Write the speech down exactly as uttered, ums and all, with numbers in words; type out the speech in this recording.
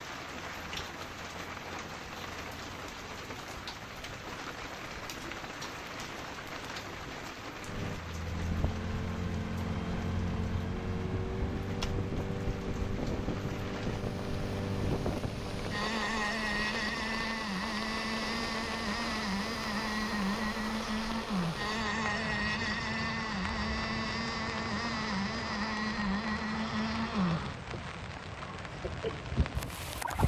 (no speech)